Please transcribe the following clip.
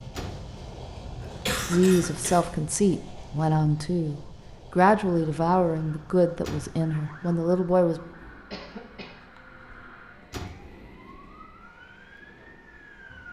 Years of self-conceit went on too, gradually devouring the good that was in her. When the little boy was